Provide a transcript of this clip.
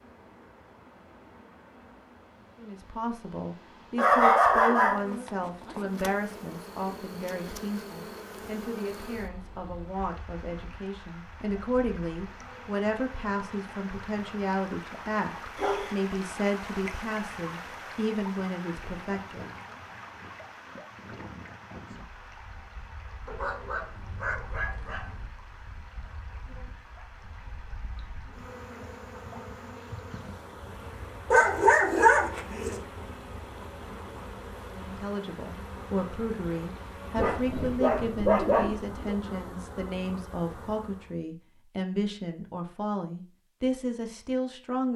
It is possible, is to expose oneself to embarrassments often very painful, and to the appearance of a want of education. And accordingly, whatever passes from potentiality to act may be said to be passive even when it is perfected. Intelligible, or prudery, have frequently given to these attentions the names of coquetry, ambition, or folly. This is a still stronger